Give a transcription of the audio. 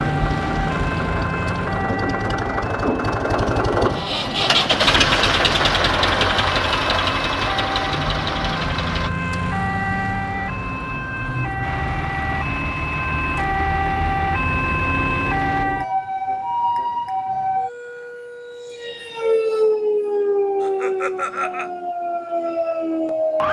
(no speech)